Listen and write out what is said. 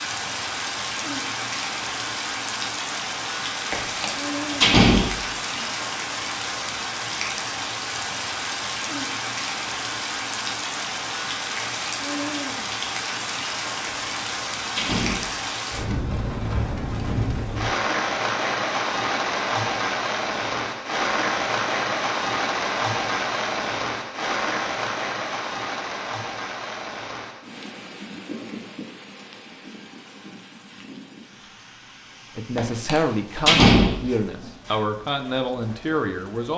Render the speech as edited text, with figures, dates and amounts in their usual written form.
It necessarily can't be queerness. Our continental interior was